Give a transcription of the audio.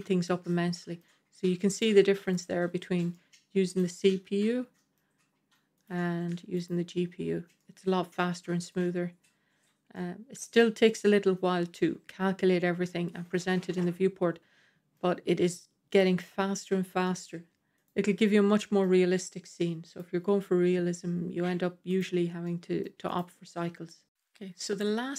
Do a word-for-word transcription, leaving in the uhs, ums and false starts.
things up immensely. So you can see the difference there between using the C P U and using the G P U. It's a lot faster and smoother. Um, it still takes a little while to calculate everything and present it in the viewport, but it is getting faster and faster. It'll give you a much more realistic scene. So if you're going for realism, you end up usually having to, to opt for cycles. Okay, so the last